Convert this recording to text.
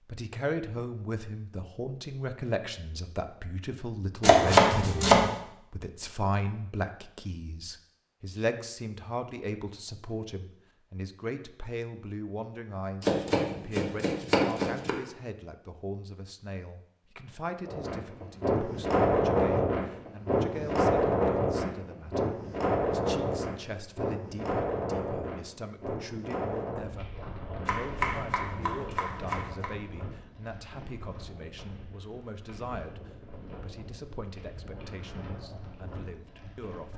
but he carried home with him the haunting recollections of that beautiful little red pillow with its fine black keys. His legs seemed hardly able to support him, and his great pale blue wandering eyes appeared ready to start out of his head like the horns of a snail. He confided his difficulty to Postman Roger Gale, and Roger Gale said he would consider the matter. His cheeks and chest fell in deeper and deeper, and his stomach protruded more than ever. Gale replied that he ought to have died as a baby, and that happy consummation was almost desired, but he disappointed expectations and lived pure off